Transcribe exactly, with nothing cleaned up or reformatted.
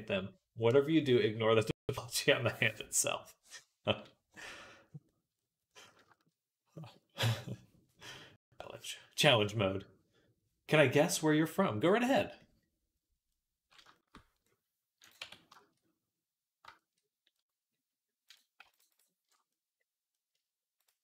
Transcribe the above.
them. Whatever you do, ignore the topology on the hand itself. Challenge. Challenge mode. Can I guess where you're from? Go right ahead.